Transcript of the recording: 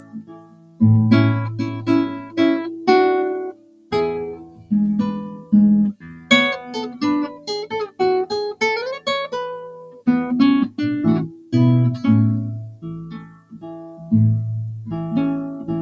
(no speech)